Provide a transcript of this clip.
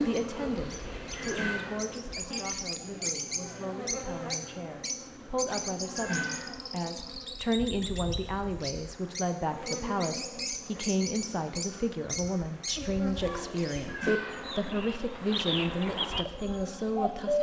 The attendant, who in a gorgeous Astarte livery was slowly propelling a chair, pulled up rather suddenly, as, turning into one of the alleyways which led back to the palace, he came in sight of the figure of a woman. Strange experience. The horrific vision in the midst of things so accustomed